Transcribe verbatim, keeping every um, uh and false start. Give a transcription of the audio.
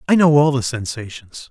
I know all the sensations.